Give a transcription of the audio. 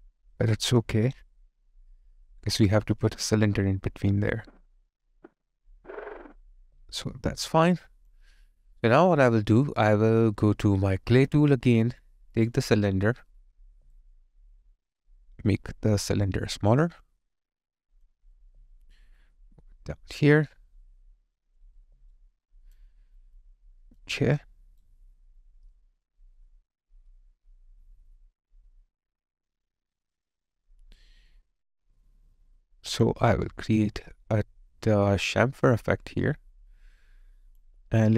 but it's okay, because we have to put a cylinder in between there. So that's fine. So now what I will do, I will go to my clay tool again, take the cylinder, make the cylinder smaller. Down here. Okay. So I will create a chamfer effect here. And